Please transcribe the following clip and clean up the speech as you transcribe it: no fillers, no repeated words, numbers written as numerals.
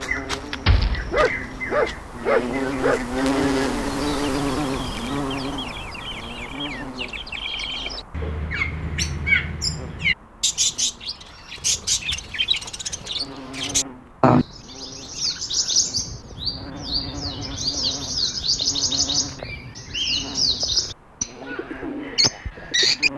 (no speech)